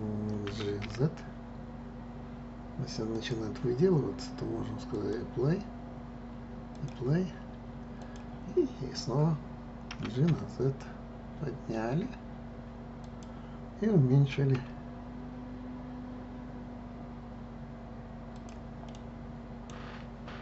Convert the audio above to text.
Z. Если она начинает выделываться, то можем сказать apply, apply, и снова G на Z подняли и уменьшили.